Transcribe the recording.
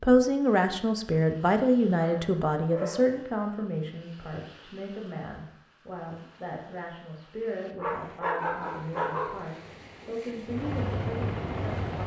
supposing a rational spirit vitally united to a body of a certain conformation in parts to make a man, while that rational spirit, without vital conformation of parts, though continued in the same